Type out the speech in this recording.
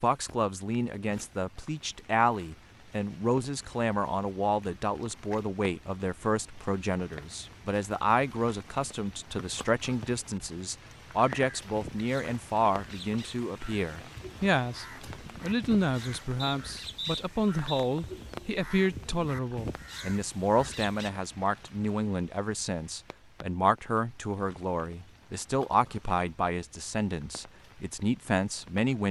Foxgloves lean against the pleached alley, and roses clamor on a wall that doubtless bore the weight of their first progenitors. But as the eye grows accustomed to the stretching distances, objects both near and far begin to appear. Yes, a little nervous perhaps, but upon the whole, he appeared tolerable. And this moral stamina has marked New England ever since, and marked her to her glory. Is still occupied by his descendants, its neat fence, many windows,